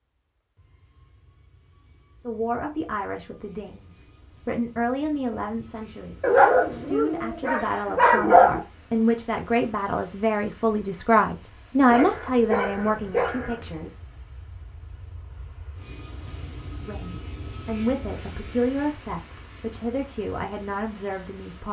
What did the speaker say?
The War of the Irish with the Danes, written early in the 11th century, soon after the battle of Clontarf, in which that great battle is very fully described. Now I must tell you that I am working at two pictures, and with it a peculiar effect which hitherto I had not observed in these parts.